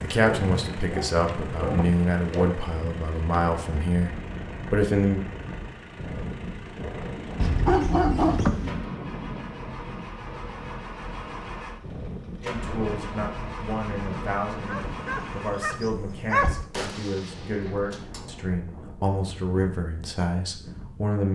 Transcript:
The captain was to pick us up about noon at a woodpile about a mile from here. But if in... tools, not 1 in 1,000 of our skilled mechanics do as good work. Stream, almost a river in size. One of the